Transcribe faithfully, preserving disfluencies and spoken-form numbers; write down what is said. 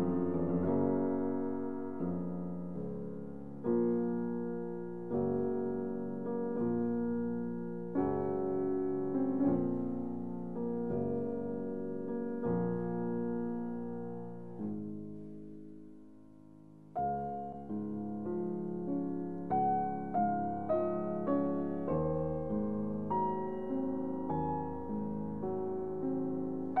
(no speech)